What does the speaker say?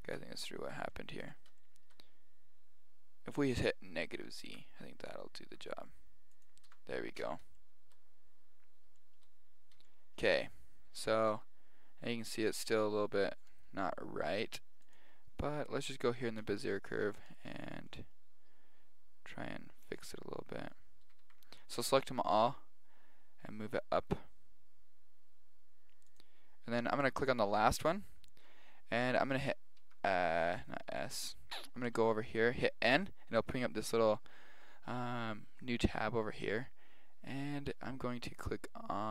guiding us through what happened here. If we hit negative z, I think that'll do the job. There we go. Okay, so you can see it's still a little bit not right, but let's just go here in the Bezier curve and try and fix it a little bit. So select them all and move it up. And then I'm going to click on the last one, and I'm going to hit, not S, I'm going to go over here, hit N, and it'll bring up this little new tab over here, and I'm going to click on